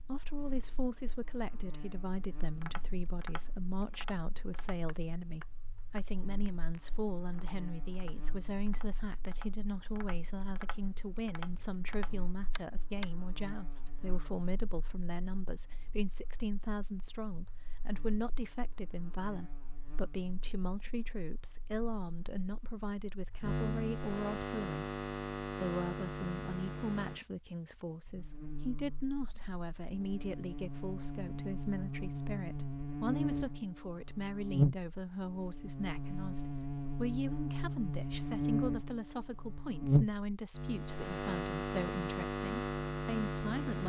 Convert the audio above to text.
After all his forces were collected, he divided them into 3 bodies and marched out to assail the enemy. I think many a man's fall under Henry VIII was owing to the fact that he did not always allow the king to win in some trivial matter of game or joust. They were formidable from their numbers, being 16,000 strong, and were not defective in valour, but being tumultuary troops, ill-armed and not provided with cavalry or artillery, they were but an unequal match for the king's forces. He did not, however, immediately give full scope to his military spirit. While he was looking for it, Mary leaned over her horse's neck and asked, "Were you and Cavendish setting all the philosophical points now in dispute that you found him so interesting?" "Plain silent,